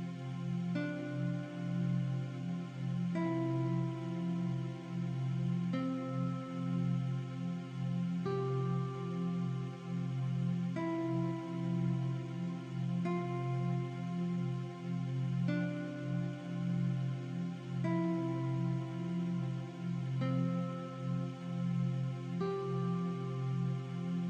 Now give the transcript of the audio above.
(no speech)